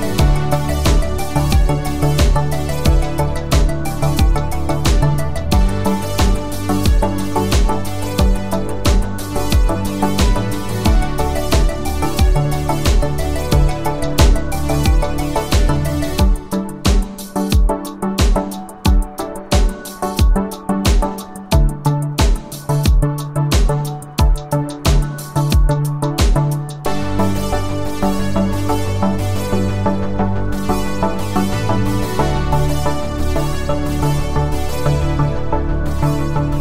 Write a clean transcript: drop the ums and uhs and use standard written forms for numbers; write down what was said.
(no speech)